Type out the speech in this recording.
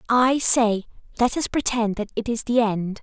I say, let us pretend that it is the end.